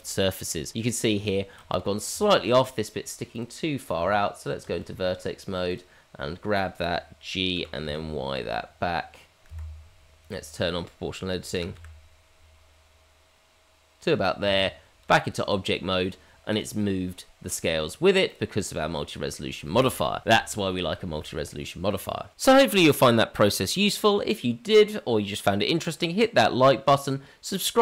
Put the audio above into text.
surfaces. You can see here I've gone slightly off, this bit sticking too far out, so let's go into vertex mode and grab that G and then Y that back. Let's turn on proportional editing to about there, back into object mode, and it's moved the scales with it because of our multi-resolution modifier. That's why we like a multi-resolution modifier. So hopefully you'll find that process useful. If you did, or you just found it interesting, hit that like button, subscribe